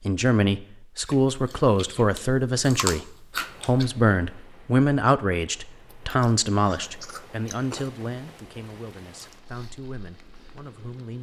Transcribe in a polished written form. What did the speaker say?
In Germany, schools were closed for a third of a century, homes burned, women outraged, towns demolished, and the untilled land became a wilderness. Found 2 women, one of whom leaned